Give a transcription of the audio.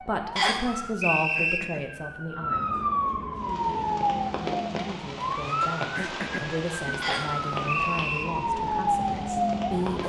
But a suppressed resolve will betray itself in the eyes. Under the sense that Maggie had entirely lost her passiveness.